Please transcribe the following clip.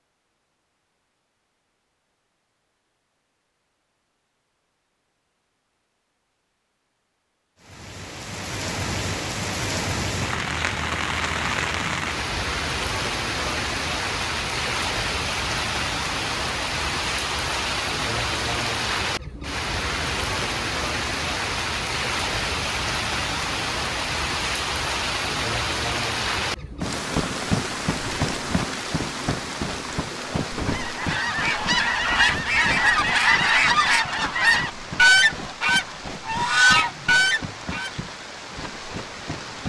(no speech)